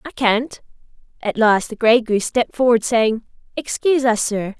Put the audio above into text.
"I can't." At last the grey goose stepped forward, saying, "Excuse us, sir,